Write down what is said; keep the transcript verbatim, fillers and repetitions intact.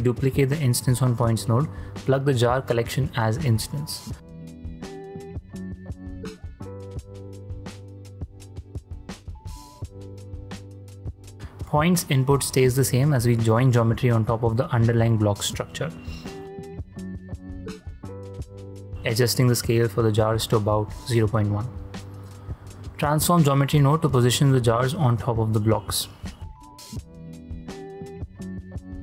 Duplicate the instance on points node, plug the jar collection as instance. Points input stays the same as we join geometry on top of the underlying block structure. Adjusting the scale for the jars to about zero point one. Transform geometry node to position the jars on top of the blocks.